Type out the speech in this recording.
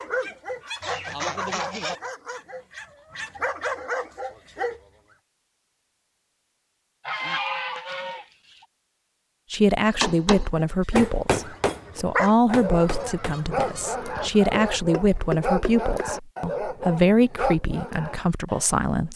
She had actually whipped one of her pupils. So all her boasts had come to this. She had actually whipped one of her pupils. A very creepy, uncomfortable silence.